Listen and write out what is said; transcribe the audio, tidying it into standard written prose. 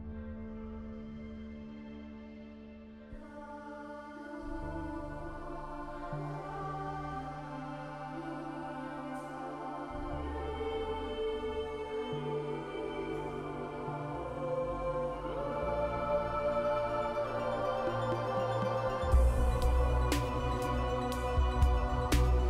(no speech)